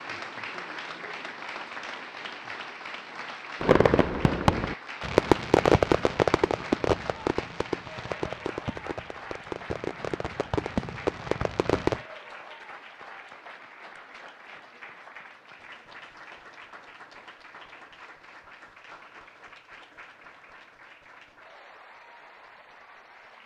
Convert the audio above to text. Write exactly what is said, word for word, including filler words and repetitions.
(no speech)